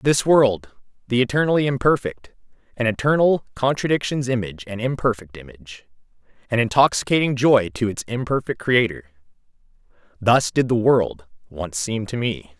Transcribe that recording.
This world, the eternally imperfect, an eternal contradictions image and imperfect image, an intoxicating joy to its imperfect creator. Thus did the world once seem to me.